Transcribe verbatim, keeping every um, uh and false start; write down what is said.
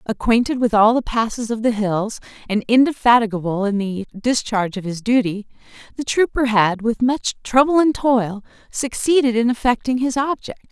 Acquainted with all the passes of the hills, and indefatigable in the discharge of his duty, the trooper had, with much trouble and toil, succeeded in effecting his object.